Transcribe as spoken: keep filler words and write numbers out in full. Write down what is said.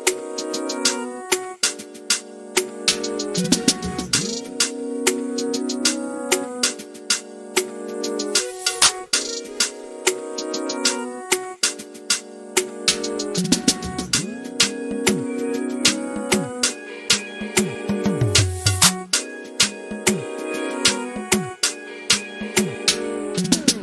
(no speech)